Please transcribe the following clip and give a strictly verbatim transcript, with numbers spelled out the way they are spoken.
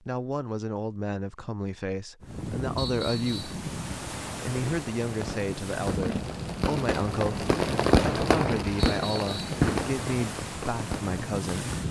Now one was an old man of comely face, and the other a youth. And he heard the younger say to the elder, "O my uncle, I conjure thee by Allah, give me back my cousin,